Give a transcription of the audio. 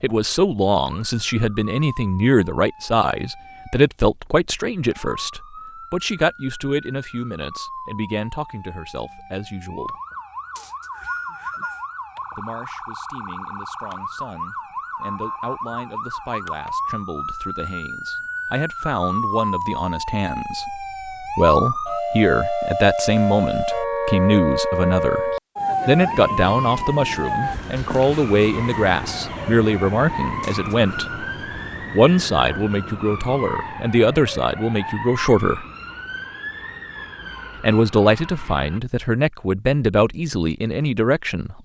It was so long since she had been anything near the right size that it felt quite strange at first, but she got used to it in a few minutes and began talking to herself as usual. The marsh was steaming in the strong sun, and the outline of the spyglass trembled through the haze. I had found one of the honest hands. Well, here, at that same moment, came news of another. Then it got down off the mushroom and crawled away in the grass, merely remarking as it went, "One side will make you grow taller, and the other side will make you grow shorter," and was delighted to find that her neck would bend about easily in any direction,